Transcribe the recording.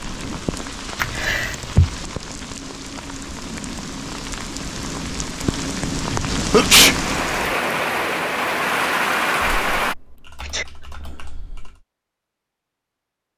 (no speech)